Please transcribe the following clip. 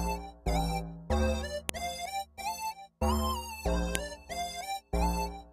(no speech)